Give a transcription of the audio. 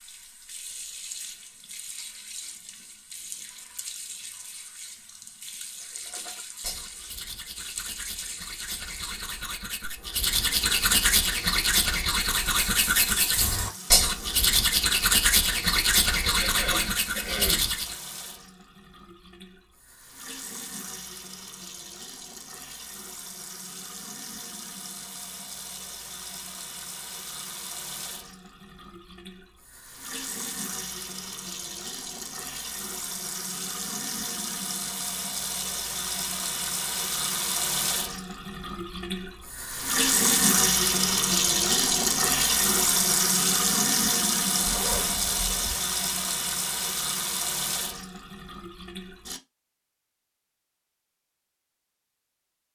(no speech)